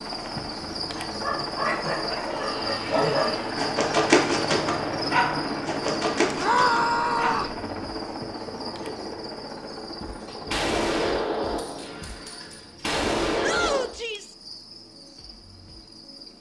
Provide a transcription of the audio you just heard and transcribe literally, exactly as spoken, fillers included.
(no speech)